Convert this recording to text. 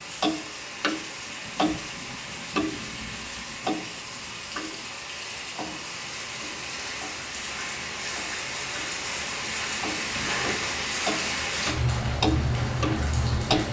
(no speech)